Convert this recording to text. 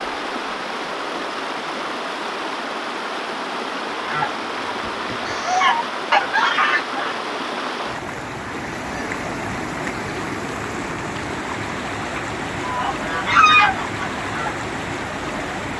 (no speech)